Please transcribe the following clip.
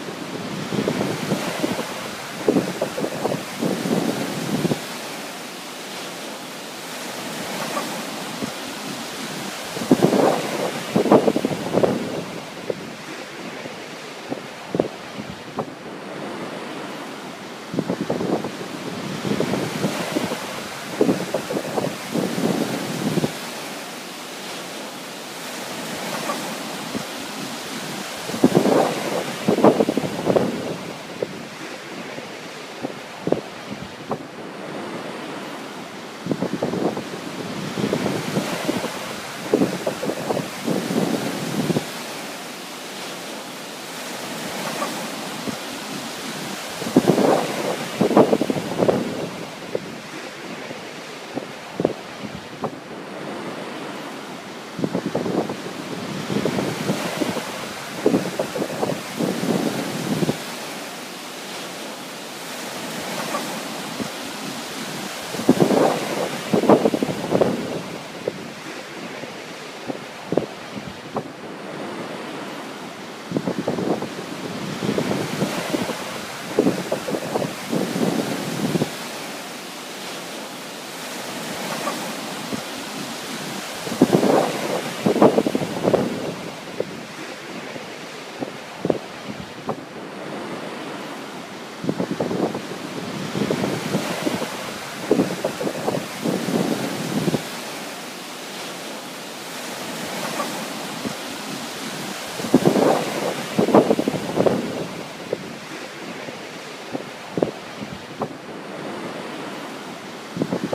(no speech)